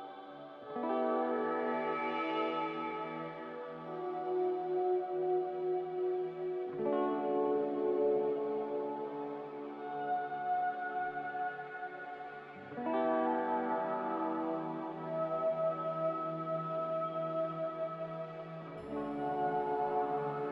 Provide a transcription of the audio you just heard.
(no speech)